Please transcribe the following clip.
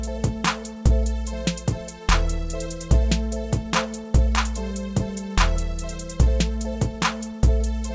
(no speech)